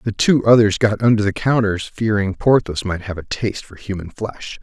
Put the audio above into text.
The two others got under the counters, fearing Porthos might have a taste for human flesh.